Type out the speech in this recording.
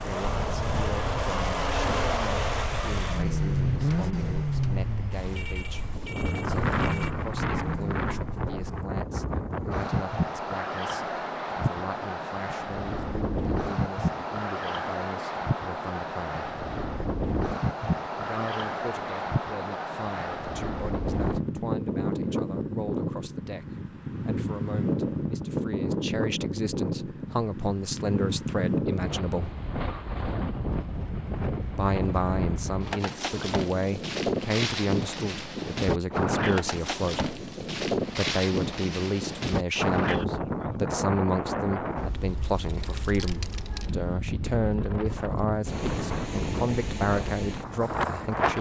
Crisis in small groups, connect the guys with each other, host workshop for these clients, learn about best practice, have a light refreshment, and even individual goals to overcome the problem. The garden quarterdeck will not fire. The two bodies that, twined about each other, rolled across the deck, and for a moment Mr. Frere's cherished existence hung upon the slenderest thread imaginable. By and by, in some inexplicable way, it came to be understood that there was a conspiracy afloat, that they were to be released from their shambles, that some amongst them had been plotting for freedom. She turned, and with her eyes fixed on the convict barricade, dropped the handkerchief